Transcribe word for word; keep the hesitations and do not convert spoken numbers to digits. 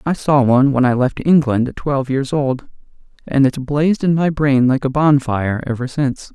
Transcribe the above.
I saw one when I left England at twelve years old, and it's blazed in my brain like a bonfire ever since.